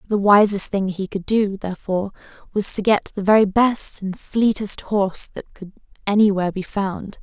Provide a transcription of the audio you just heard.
The wisest thing he could do, therefore, was to get the very best and fleetest horse that could anywhere be found,